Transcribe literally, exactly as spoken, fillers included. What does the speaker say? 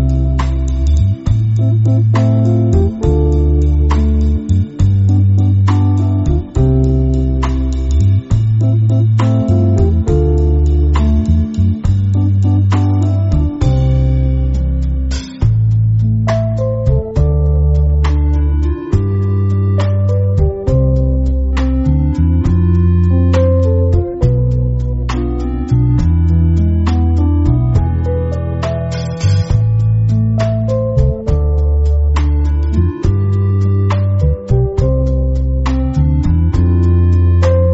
(no speech)